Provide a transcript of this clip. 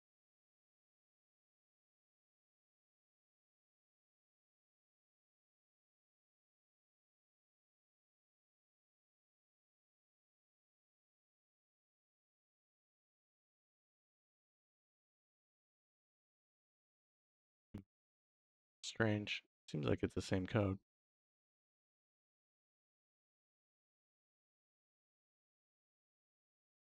Strange. Seems like it's the same code.